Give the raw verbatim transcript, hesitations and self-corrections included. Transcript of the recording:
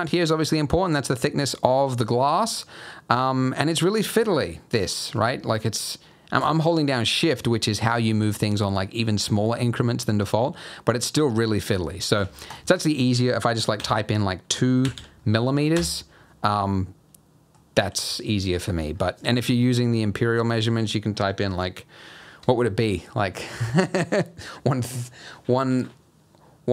Here is obviously important. That's the thickness of the glass. Um, and it's really fiddly, this, right? Like it's, I'm, I'm holding down shift, which is how you move things on like even smaller increments than default, but it's still really fiddly. So it's actually easier if I just like type in like two millimeters. Um, that's easier for me. But, and if you're using the imperial measurements, you can type in like, what would it be? Like one, one,